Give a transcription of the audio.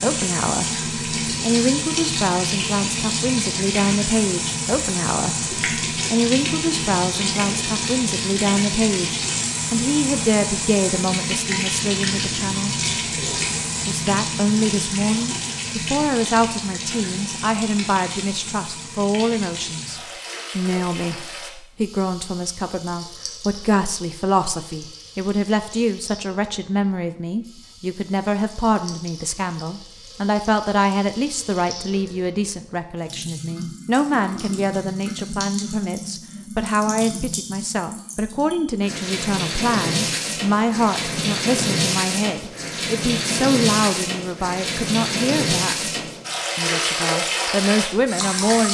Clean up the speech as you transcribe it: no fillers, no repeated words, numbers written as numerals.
Schopenhauer. And he wrinkled his brows and glanced half whimsically down the page. Schopenhauer. And he wrinkled his brows and glanced half whimsically down the page. And he had dared be gay the moment the steamer slid into the channel. Was that only this morning? Before I was out of my teens, I had imbibed a mistrust for all emotions. Naomi, he groaned from his cupboard mouth. What ghastly philosophy! It would have left you such a wretched memory of me. You could never have pardoned me the scandal, and I felt that I had at least the right to leave you a decent recollection of me. No man can be other than nature plans and permits, but how I have pitied myself. But according to nature's eternal plan, my heart could not listen to my head. It beat so loud when you were by it could not hear, perhaps. That most women are more